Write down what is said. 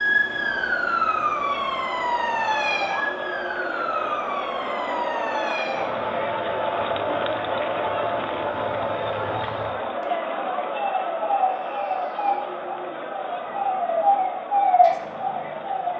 (no speech)